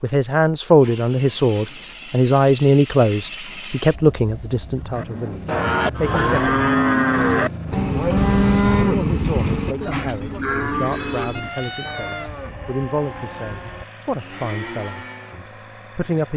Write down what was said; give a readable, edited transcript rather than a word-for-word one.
With his hands folded under his sword and his eyes nearly closed, he kept looking at the distant Tartar village. Taking seconds, he saw his stately carriage, his dark-browed, intelligent face, would involuntarily say, "What a fine fellow!" Putting up